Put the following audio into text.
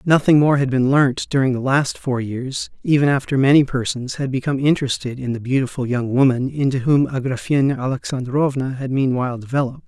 Nothing more had been learnt during the last 4 years, even after many persons had become interested in the beautiful young woman into whom Agrafena Alexandrovna had meanwhile developed.